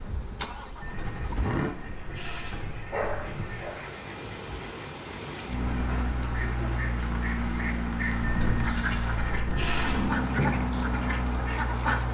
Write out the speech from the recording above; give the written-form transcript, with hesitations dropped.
(no speech)